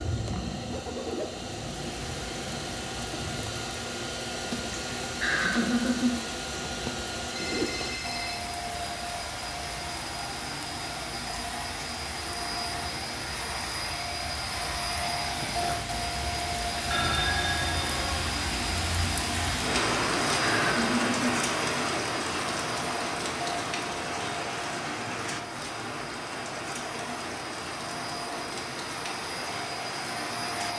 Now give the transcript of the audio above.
(no speech)